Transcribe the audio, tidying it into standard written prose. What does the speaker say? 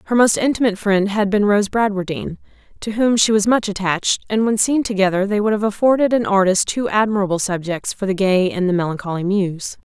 Her most intimate friend had been Rose Bradwardine, to whom she was much attached, and when seen together they would have afforded an artist two admirable subjects for the gay and the melancholy muse.